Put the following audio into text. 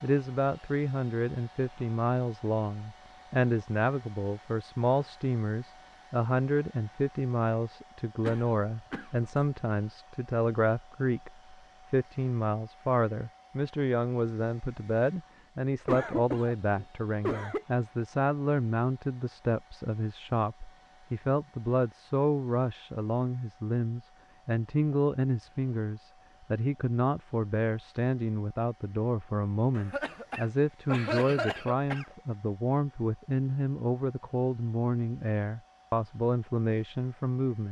It is about 350 miles long, and is navigable for small steamers 150 miles to Glenora, and sometimes to Telegraph Creek, 15 miles farther. Mr. Young was then put to bed, and he slept all the way back to Wrangell. As the saddler mounted the steps of his shop, he felt the blood so rush along his limbs and tingle in his fingers that he could not forbear standing without the door for a moment, as if to enjoy the triumph of the warmth within him over the cold morning air. Possible inflammation from movement.